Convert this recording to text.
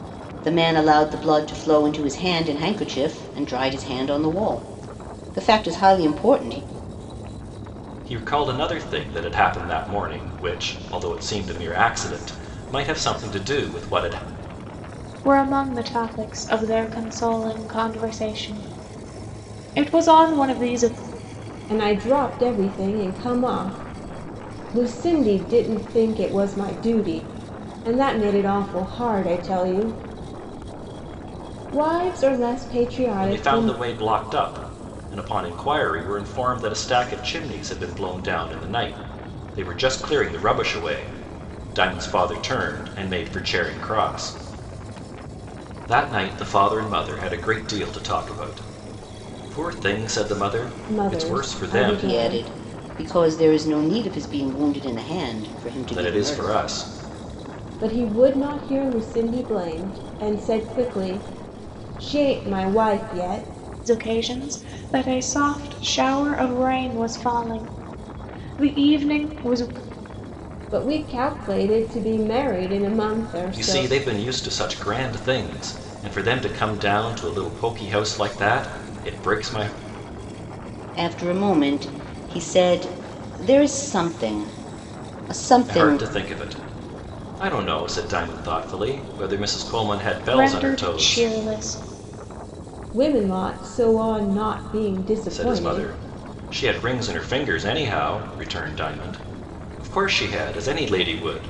The man allowed the blood to flow into his hand and handkerchief and dried his hand on the wall. The fact is highly important. He recalled another thing that had happened that morning, which, although it seemed a mere accident, might have something to do with what had happened. Were among the topics of their consoling conversation. It was on one of these and I dropped everything and come off. Lucindy didn't think it was my duty, and that made it awful hard, I tell you. Wives are less patriotic. They found the way blocked up, and upon inquiry were informed that a stack of chimneys had been blown down in the night. They were just clearing the rubbish away. Diamond's father turned and made for Charing Cross. That night the father and mother had a great deal to talk about. Poor thing, said the mother. It's worse for them, he added, because there is no need of his being wounded in the hand for him to be murdered. Than it is for us. But he would not hear Lucindy blamed, and said quickly, "She ain't my wife yet." Occasions that a soft shower of rain was falling. The evening was... But we calculated to be married in a month or so. You see, they've been used to such grand things, and for them to come down to a little pokey house like that, it breaks my... After a moment, he said, "There is something. Hard to think of it. I don't know," said Diamond thoughtfully, "whether Mrs. Coleman had bells on her toes." Cheerless. "Women lot so on not being disappointed," said his mother. "She had rings on her fingers anyhow," returned Diamond. "Of course she had, as any lady would.